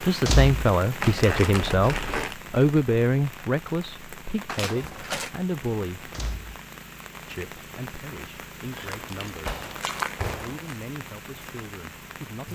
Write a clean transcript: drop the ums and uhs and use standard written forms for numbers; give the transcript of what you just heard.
Just the same fellow, he said to himself, overbearing, reckless, pig-headed, and a bully. Chip and perish in great numbers, leaving many helpless children with nothing